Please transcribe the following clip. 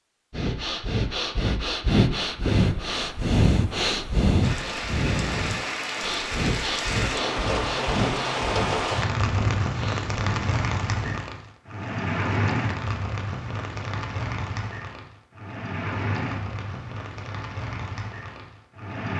(no speech)